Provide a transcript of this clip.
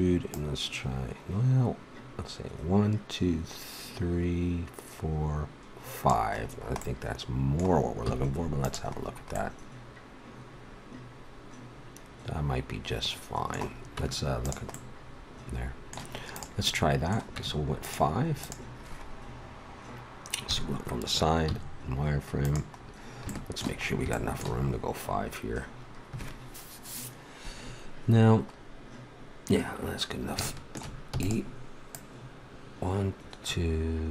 And let's try, well, let's see, 1, 2, 3, 4, 5. I think that's more what we're looking for, but let's have a look at that. That might be just fine. Let's look at there. Let's try that. So we went 5. So we went from the side and wireframe. Let's make sure we got enough room to go 5 here. Now, yeah, that's good enough. 1, 2.